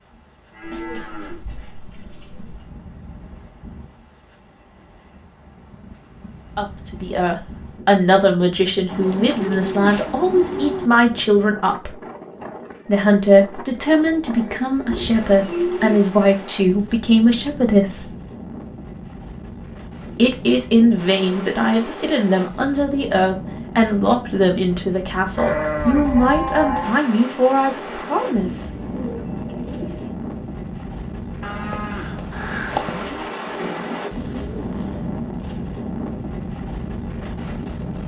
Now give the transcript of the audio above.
Up to the earth. Another magician who lives in this land always eats my children up. The hunter determined to become a shepherd, and his wife too became a shepherdess. It is in vain that I have hidden them under the earth and locked them into the castle. You might untie me, for I promise.